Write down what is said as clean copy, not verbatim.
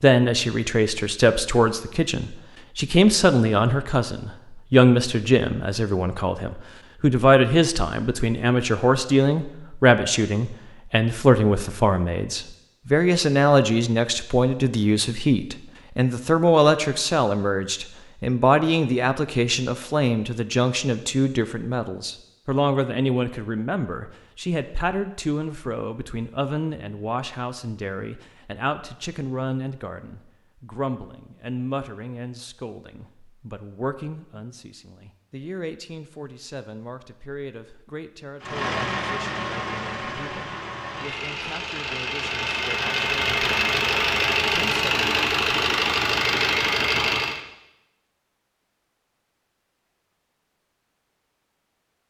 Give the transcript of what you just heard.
Then, as she retraced her steps towards the kitchen, she came suddenly on her cousin, young Mr. Jim, as everyone called him, who divided his time between amateur horse dealing, rabbit shooting, and flirting with the farm maids. Various analogies next pointed to the use of heat, and the thermoelectric cell emerged, embodying the application of flame to the junction of two different metals. For longer than anyone could remember, she had pattered to and fro between oven and wash house and dairy, and out to chicken run and garden, grumbling and muttering and scolding, but working unceasingly. The year 1847 marked a period of great territorial opposition by the American people, with incalculable additions to their